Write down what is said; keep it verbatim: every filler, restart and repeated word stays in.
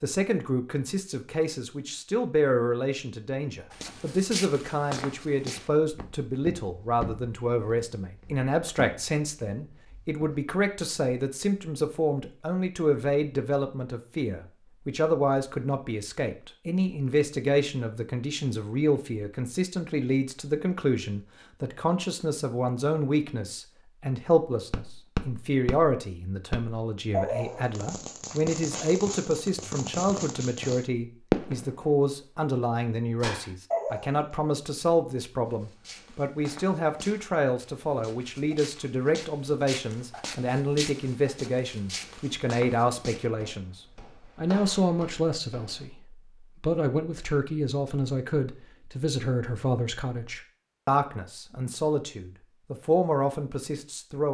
The second group consists of cases which still bear a relation to danger, but this is of a kind which we are disposed to belittle rather than to overestimate. In an abstract sense, then, it would be correct to say that symptoms are formed only to evade development of fear, which otherwise could not be escaped. Any investigation of the conditions of real fear consistently leads to the conclusion that consciousness of one's own weakness and helplessness, inferiority in the terminology of Adler, when it is able to persist from childhood to maturity, is the cause underlying the neuroses. I cannot promise to solve this problem, but we still have two trails to follow which lead us to direct observations and analytic investigations which can aid our speculations. I now saw much less of Elsie, but I went with Turkey as often as I could to visit her at her father's cottage. Darkness and solitude. The former often persists throughout